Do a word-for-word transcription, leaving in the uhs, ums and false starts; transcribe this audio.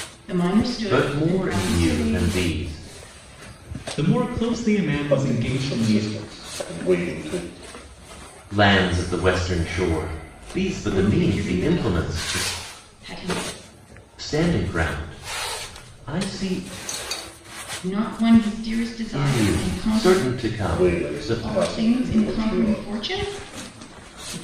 The miner stood. But more is new than these. The more closely a man was engaged in these lands of the western shore, these but the means, the implements, standing ground. I see. Not one whose dearest desire and certain to come. All things in common fortune.